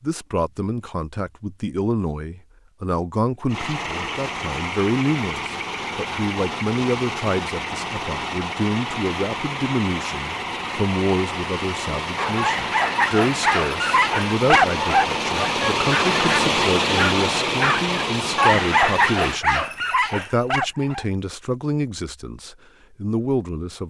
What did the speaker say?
This brought them in contact with the Illinois and Algonquin people at that time very numerous, but who, like many other tribes at this epoch, were doomed to a rapid diminution from wars with other savage nations. Very scarce, and without agriculture, the country could support only a scanty and scattered population, like that which maintained a struggling existence in the wilderness of